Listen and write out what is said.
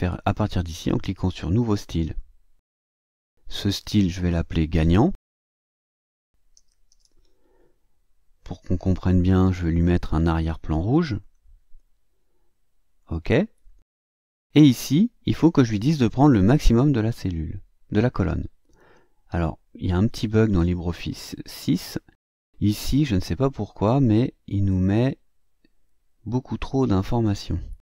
faire à partir d'ici en cliquant sur Nouveau style. Ce style, je vais l'appeler gagnant. Pour qu'on comprenne bien, je vais lui mettre un arrière-plan rouge. OK. Et ici, il faut que je lui dise de prendre le maximum de la cellule, de la colonne. Alors, il y a un petit bug dans LibreOffice 6. Ici, je ne sais pas pourquoi, mais il nous met beaucoup trop d'informations.